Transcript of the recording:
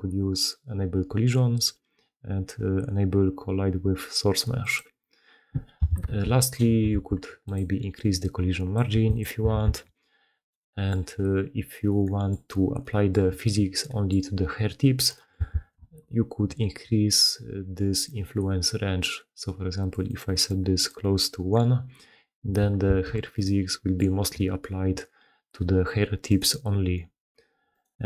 could use enable collisions and enable collide with source mesh. Lastly, you could maybe increase the collision margin if you want. And if you want to apply the physics only to the hair tips, you could increase this influence range. So for example, if I set this close to 1, then the hair physics will be mostly applied to the hair tips only.